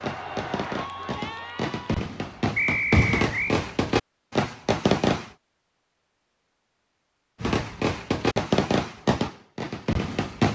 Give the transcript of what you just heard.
(no speech)